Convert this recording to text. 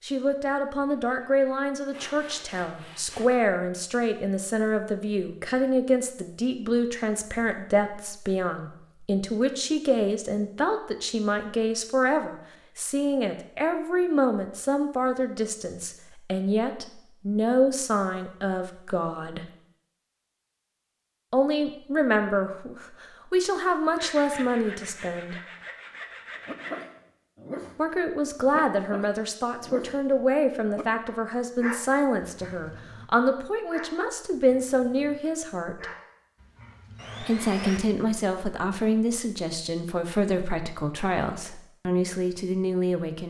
She looked out upon the dark gray lines of the church tower, square and straight in the center of the view, cutting against the deep blue transparent depths beyond, into which she gazed and felt that she might gaze forever, seeing at every moment some farther distance, and yet no sign of God. Only remember, we shall have much less money to spend. Margaret was glad that her mother's thoughts were turned away from the fact of her husband's silence to her, on the point which must have been so near his heart. Hence I content myself with offering this suggestion for further practical trials, earnestly to the newly awakened